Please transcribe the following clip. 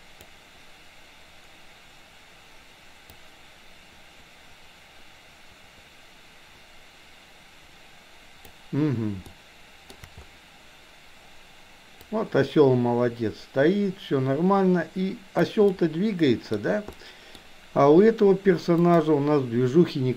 Угу. Вот осел молодец, стоит, все нормально. И осел-то двигается, да? А у этого персонажа у нас движухи никакой.